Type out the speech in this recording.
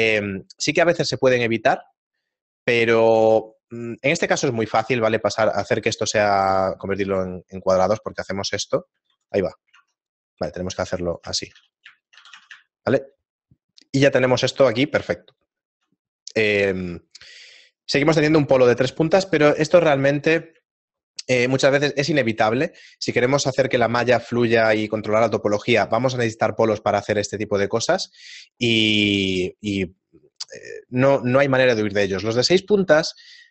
sí que a veces se pueden evitar, pero en este caso es muy fácil, ¿vale? Hacer que esto sea, convertirlo en cuadrados, porque hacemos esto. Ahí va. Vale, tenemos que hacerlo así. ¿Vale? Y ya tenemos esto aquí perfecto. Seguimos teniendo un polo de 3 puntas, pero esto realmente muchas veces es inevitable. Si queremos hacer que la malla fluya y controlar la topología, vamos a necesitar polos para hacer este tipo de cosas y no hay manera de huir de ellos. Los de 6 puntas